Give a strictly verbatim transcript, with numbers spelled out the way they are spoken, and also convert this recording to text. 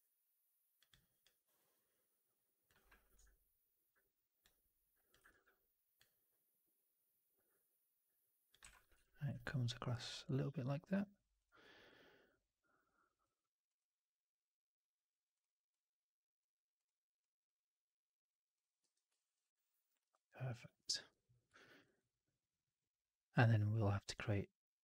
And it comes across a little bit like that. Perfect. And then we'll have to create